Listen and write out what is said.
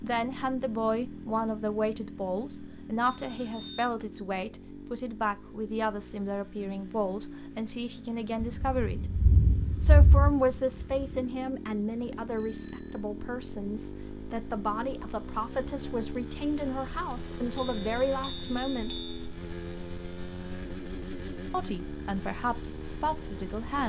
Then hand the boy one of the weighted balls, and after he has felt its weight, put it back with the other similar appearing balls and see if he can again discover it. So firm was this faith in him and many other respectable persons that the body of the prophetess was retained in her house until the very last moment. And perhaps spots his little hand.